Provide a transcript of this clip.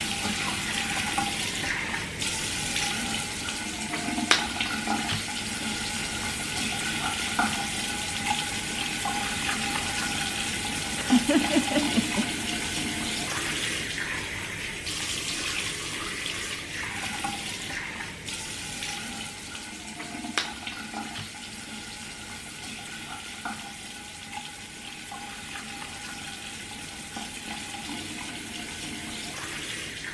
(no speech)